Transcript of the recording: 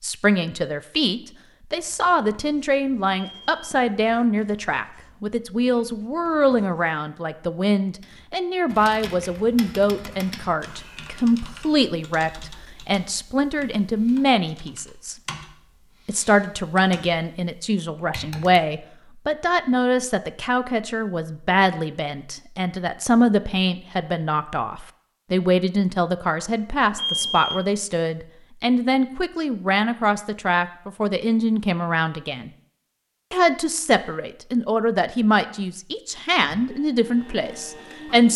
Springing to their feet, they saw the tin train lying upside down near the track, with its wheels whirling around like the wind, and nearby was a wooden goat and cart, completely wrecked and splintered into many pieces. It started to run again in its usual rushing way, but Dot noticed that the cowcatcher was badly bent and that some of the paint had been knocked off. They waited until the cars had passed the spot where they stood, and then quickly ran across the track before the engine came around again. They had to separate in order that he might use each hand in a different place, and